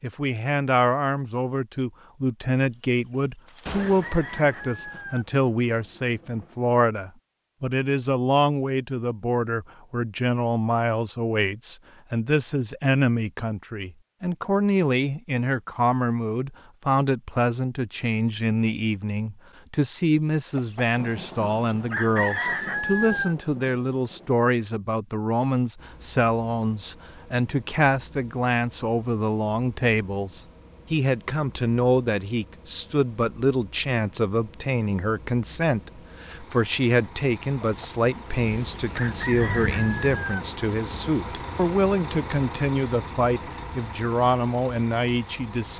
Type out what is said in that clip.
If we hand our arms over to Lieutenant Gatewood, who will protect us until we are safe in Florida. But it is a long way to the border where General Miles awaits, and this is enemy country." And Cornélie, in her calmer mood, found it pleasant to change in the evening, to see Mrs. van der Staal and the girls, to listen to their little stories about the Roman salons, and to cast a glance over the long tables. He had come to know that he stood but little chance of obtaining her consent, for she had taken but slight pains to conceal her indifference to his suit. Were willing to continue the fight if Geronimo and Naiche decided